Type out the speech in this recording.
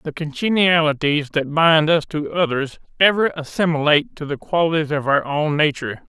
the congenialities that bind us to others ever assimilate to the qualities of our own nature.